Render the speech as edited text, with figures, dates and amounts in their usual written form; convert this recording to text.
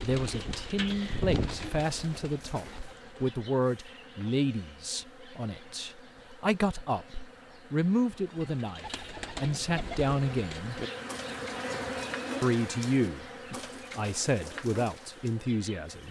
There was a tin plate fastened to the top with the word "Ladies" on it. I got up, removed it with a knife, and sat down again. "Free to you," I said without enthusiasm.